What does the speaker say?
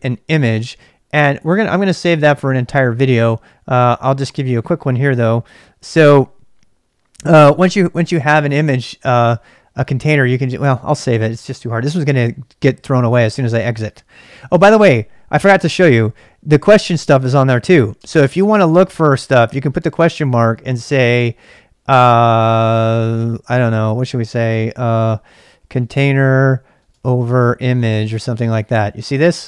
an image, and I'm going to save that for an entire video. I'll just give you a quick one here though. So once you have an image, a container, you can, well, I'll save it. It's just too hard. This was going to get thrown away as soon as I exit. Oh, by the way, I forgot to show you, the question stuff is on there too. So if you want to look for stuff, you can put the question mark and say, I don't know, what should we say? Container over image or something like that. You see this?